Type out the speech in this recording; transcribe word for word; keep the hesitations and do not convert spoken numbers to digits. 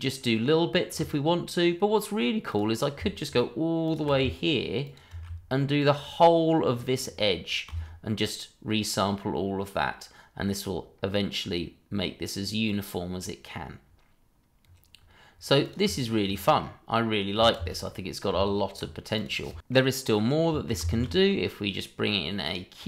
just do little bits if we want to. But what's really cool is I could just go all the way here and do the whole of this edge and just resample all of that. And this will eventually make this as uniform as it can. So this is really fun. I really like this. I think it's got a lot of potential. There is still more that this can do if we just bring it in a